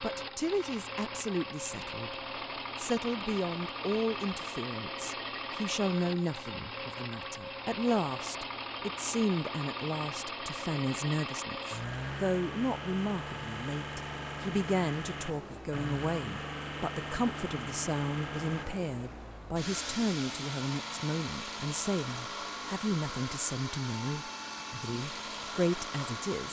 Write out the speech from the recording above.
But till it is absolutely settled beyond all interference, he shall know nothing of the matter. At last, it seemed an at last to Fanny's nervousness. Though not remarkably late, he began to talk of going away, but the comfort of the sound was impaired by his turning to her next moment and saying, "Have you nothing to send to Mary? Really, great as it is,